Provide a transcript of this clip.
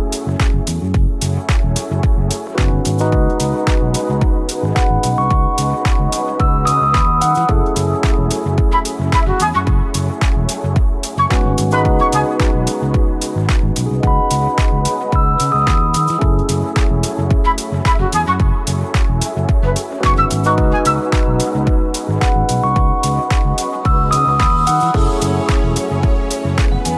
(no speech)